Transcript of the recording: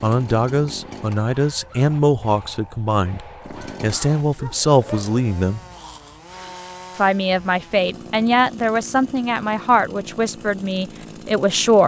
Onondagas, Oneidas, and Mohawks had combined, and Stanwolf himself was leading them. Defy me of my fate, and yet there was something at my heart which whispered me it was sure.